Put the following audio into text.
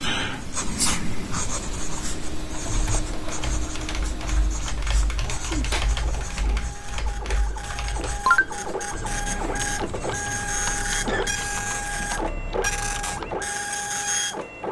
(no speech)